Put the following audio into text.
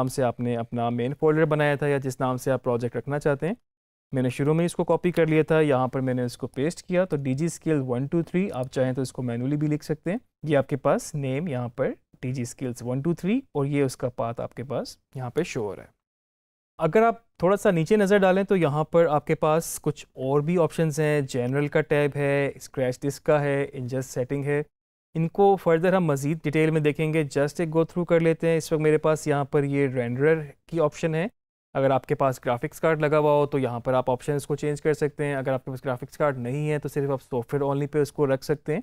नाम से आपने अपना मेन फोल्डर बनाया था या जिस नाम से आप प्रोजेक्ट रखना चाहते हैं। मैंने शुरू में इसको कॉपी कर लिया था, यहाँ पर मैंने इसको पेस्ट किया। तो DG Skills 1 2 3 आप चाहें तो इसको मैनुअली भी लिख सकते हैं। ये आपके पास नेम यहाँ पर DG Skills 1 2 3 और ये उसका पाथ आपके पास यहाँ पे शो हो रहा है। अगर आप थोड़ा सा नीचे नज़र डालें तो यहाँ पर आपके पास कुछ और भी ऑप्शंस हैं। जनरल का टैब है, स्क्रैच डिस्क का है, इंजस्ट सेटिंग है। इनको फर्दर हम मज़ीद डिटेल में देखेंगे, जस्ट एक गो थ्रू कर लेते हैं। इस वक्त मेरे पास यहाँ पर ये रेंडरर की ऑप्शन है। अगर आपके पास ग्राफिक्स कार्ड लगा हुआ हो तो यहाँ पर आप ऑप्शंस को चेंज कर सकते हैं। अगर आपके पास ग्राफिक्स कार्ड नहीं है तो सिर्फ आप सॉफ्टवेयर ओनली पे उसको रख सकते हैं।